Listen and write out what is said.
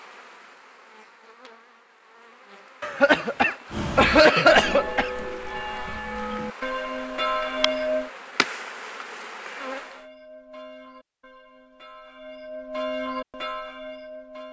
(no speech)